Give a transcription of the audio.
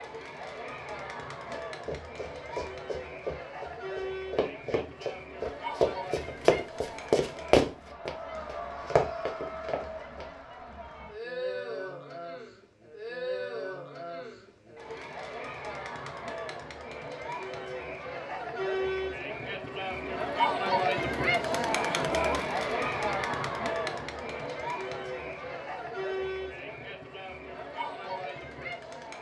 (no speech)